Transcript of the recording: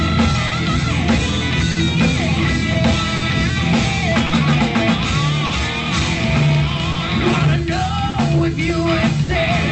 (no speech)